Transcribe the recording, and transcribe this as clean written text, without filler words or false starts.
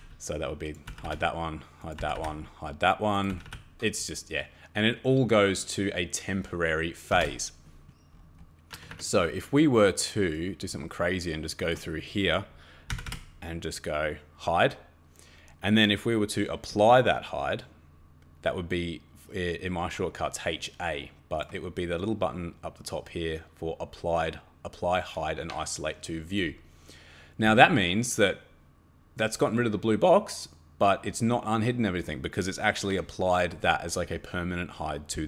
So that would be hide that one, hide that one, hide that one. It's just, yeah. And it all goes to a temporary phase. So if we were to do something crazy and just go through here and just go hide, and then if we were to apply that hide, that would be in my shortcuts HA, but it would be the little button up the top here for apply, hide, and isolate to view. Now that means that that's gotten rid of the blue box, but it's not unhidden everything because it's actually applied that as like a permanent hide to